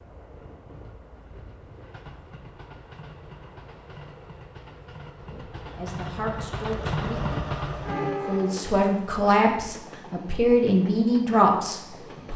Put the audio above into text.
As the heart strokes weakly, cold sweat of collapse appeared in beady drops.